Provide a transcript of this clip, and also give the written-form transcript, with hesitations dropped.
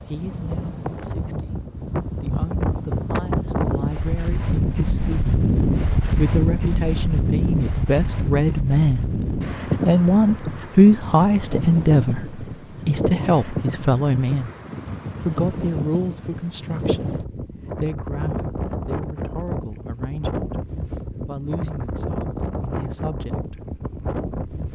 He is now nearly 60, the owner of the finest library in this city, with the reputation of being its best read man, and one whose highest endeavor is to help his fellow men, forgot their rules for construction, their grammar, their rhetorical arrangement, by losing themselves in their subject.